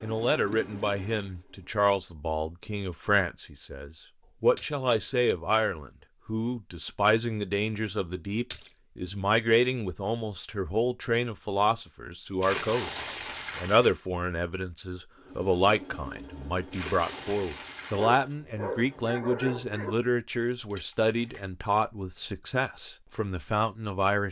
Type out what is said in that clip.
In a letter written by him to Charles the Bald, King of France, he says, "What shall I say of Ireland, who, despising the dangers of the deep, is migrating with almost her whole train of philosophers to our coasts?" And other foreign evidences of a like kind might be brought forward. The Latin and Greek languages and literatures were studied and taught with success from the fountain of Irish